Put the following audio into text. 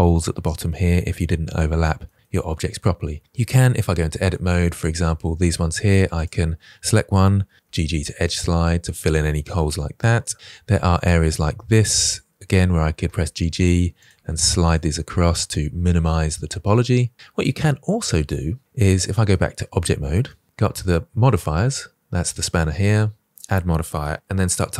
holes at the bottom here if you didn't overlap your objects properly. You can, if I go into edit mode, for example, these ones here, I can select one, GG to edge slide to fill in any holes like that. There are areas like this, again, where I could press GG and slide these across to minimize the topology. What you can also do is, if I go back to object mode, go up to the modifiers, that's the spanner here, add modifier, and then start